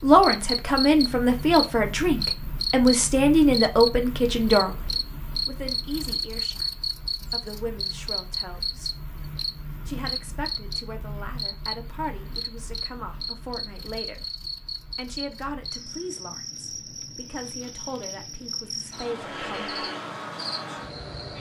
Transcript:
Lawrence had come in from the field for a drink and was standing in the open kitchen doorway within easy earshot of the women's shrill tones. She had expected to wear the latter at a party which was to come off a fortnight later, and she had got it to please Lawrence, because he had told her that pink was his favorite color.